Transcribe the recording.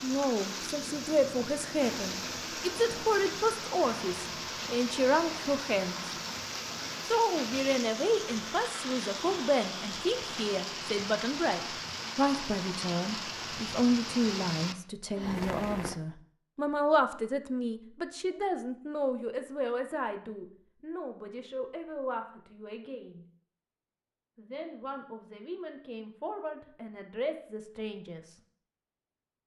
No, zegt ze dreadful gescherpen. Is het voor het postoffice? En she wrung her hands. So we ran away and passed through the whole band and came here, said Button-Bright. Right, Brother, you've only 2 lines to tell me your answer. Mama laughed at me, but she doesn't know you as well as I do. Nobody shall ever laugh at you again. Then one of the women came forward and addressed the strangers.